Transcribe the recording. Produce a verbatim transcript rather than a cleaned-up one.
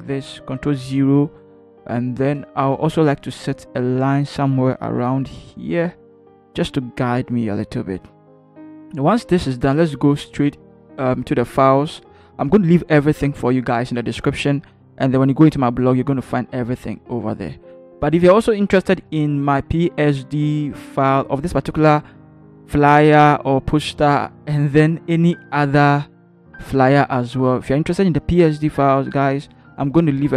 this, control zero, and then I'll also like to set a line somewhere around here just to guide me a little bit. Once this is done, let's go straight um, to the files. I'm going to leave everything for you guys in the description, and then when you go into my blog, you're going to find everything over there. But if you're also interested in my P S D file of this particular flyer or poster, and then any other flyer as well, if you're interested in the P S D files, guys, I'm going to leave